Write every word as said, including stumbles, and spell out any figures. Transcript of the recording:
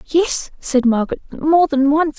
"Yes," said Margaret, "more than once."